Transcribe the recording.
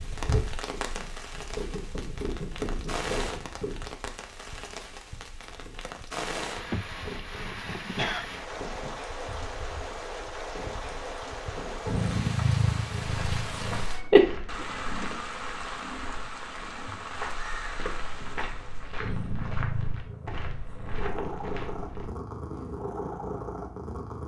(no speech)